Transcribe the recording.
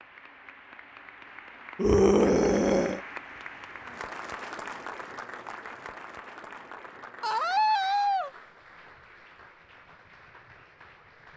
(no speech)